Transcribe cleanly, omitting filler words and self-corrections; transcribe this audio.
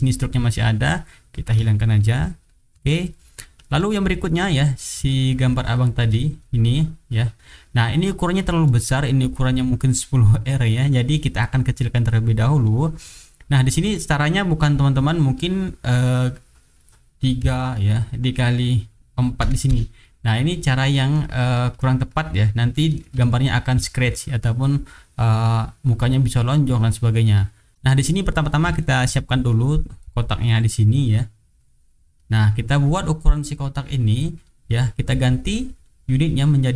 Ini struknya masih ada, kita hilangkan aja. Oke. Lalu yang berikutnya ya, si gambar abang tadi ini ya. Nah, ini ukurannya terlalu besar, ini ukurannya mungkin 10R ya. Jadi kita akan kecilkan terlebih dahulu. Nah, di sini caranya bukan teman-teman, mungkin 3 ya dikali 4 di sini. Nah, ini cara yang kurang tepat ya. Nanti gambarnya akan scratch ataupun mukanya bisa lonjong dan sebagainya. Nah, di sini pertama-tama kita siapkan dulu kotaknya di sini ya. Nah, kita buat ukuran si kotak ini ya, kita ganti unitnya menjadi